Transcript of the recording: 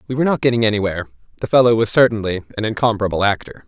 We were not getting anywhere. The fellow was certainly an incomparable actor.